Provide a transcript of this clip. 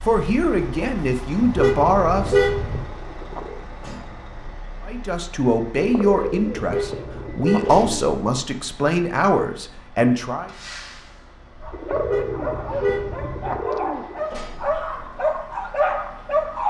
For here again, if you debar us, invite us to obey your interest, we also must explain ours and try.